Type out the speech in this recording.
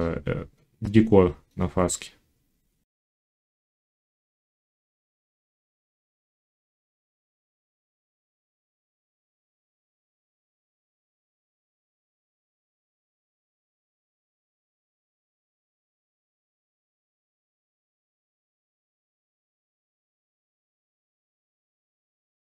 декор на фаске.